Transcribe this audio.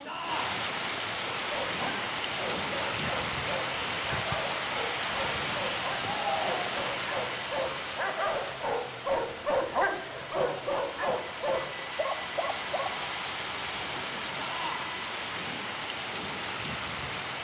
(no speech)